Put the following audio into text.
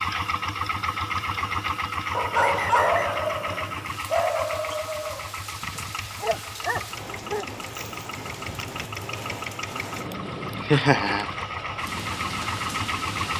(no speech)